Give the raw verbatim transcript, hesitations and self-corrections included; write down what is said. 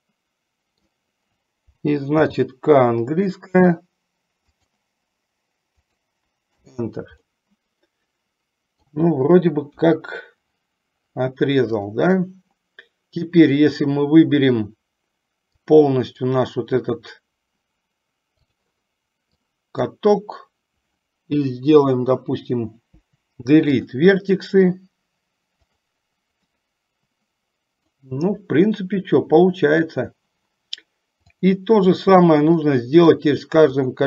И значит К английская. Enter. Ну, вроде бы как отрезал, да? Теперь, если мы выберем полностью наш вот этот каток и сделаем, допустим, delete вертексы, ну, в принципе, что получается. И то же самое нужно сделать теперь с каждым